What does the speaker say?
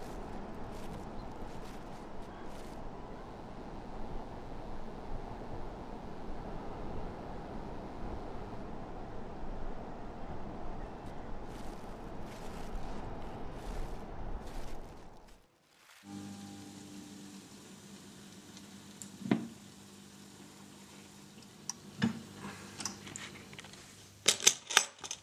(no speech)